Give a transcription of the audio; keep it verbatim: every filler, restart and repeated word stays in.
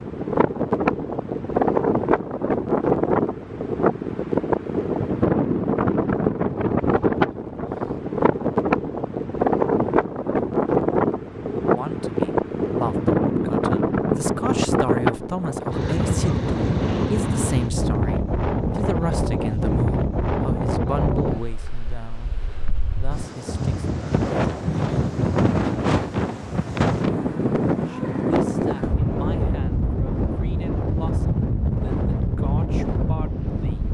Want to be? Laughed the woodcutter. The Scotch story of Thomas of Exeter is the same story. To the rustic in the moon, of his bundle weighs him down. Thus he sticks Should this staff in my hand grow green and blossom, then that God should pardon thee.